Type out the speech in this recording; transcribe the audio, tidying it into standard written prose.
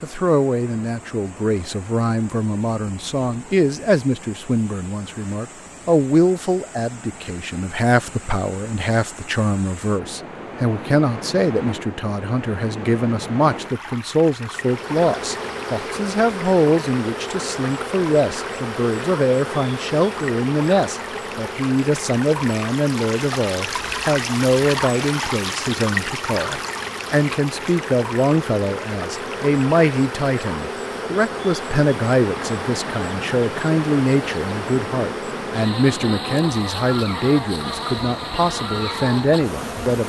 To throw away the natural grace of rhyme from a modern song is, as Mr. Swinburne once remarked, a willful abdication of half the power and half the charm of verse, and we cannot say that Mr. Todhunter has given us much that consoles us for its loss. Foxes have holes in which to slink for rest, the birds of air find shelter in the nest, but he, the Son of Man and Lord of all, has no abiding place his own to call, and can speak of Longfellow as a mighty Titan. Reckless panegyrics of this kind show a kindly nature and a good heart, and Mr. Mackenzie's Highland Daydreams could not possibly offend anyone, but